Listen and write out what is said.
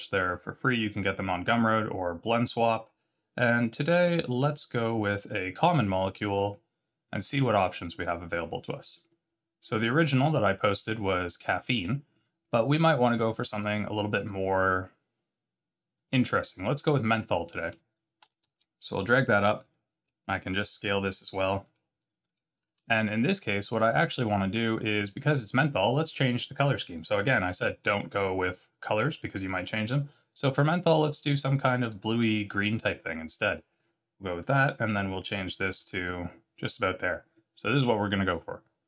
They're for free. You can get them on Gumroad or BlendSwap. And today, let's go with a common molecule and see what options we have available to us. So the original that I posted was caffeine, but we might want to go for something a little bit more interesting. Let's go with menthol today. So I'll drag that up. I can just scale this as well. And in this case, what I actually want to do is, because it's menthol, let's change the color scheme. So again, I said don't go with colors because you might change them. So for menthol, let's do some kind of bluey green type thing instead. We'll go with that, and then we'll change this to just about there. So this is what we're going to go for.